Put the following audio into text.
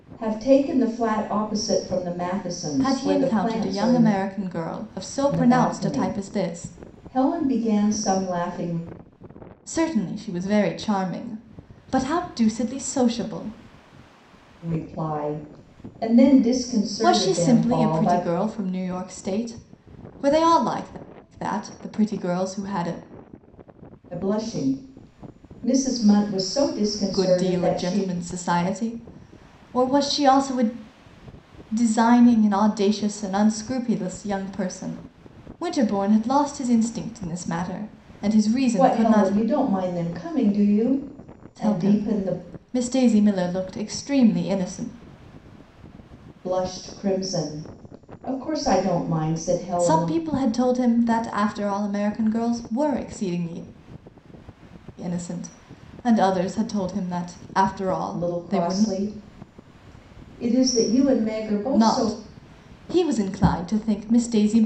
have taken the flat opposite from the Mathesons. Had he encountered a young American girl of so pronounced a type as this? Helen began some laughing. Certainly she was very charming, but how deucedly sociable. Reply, and then disconcerted. Was she simply a pretty girl from New York State? Were they all like that, the pretty girls who had a blushing? Mrs. Munt was so disconcerted. Good deal of gentlemen's society? Or was she also a designing and audacious and unscrupulous young person? Winterbourne had lost his instinct in this matter, and his reason could not... Helen, you don't mind them coming, do you? Miss Daisy Miller looked extremely innocent. Blushed crimson. Of course I don't mind, said Helen. Some people had told him that, after all, American girls were exceedingly innocent, and others had told him that, after all, they were... It is that you and Meg are both not. So... He was inclined to think Miss Daisy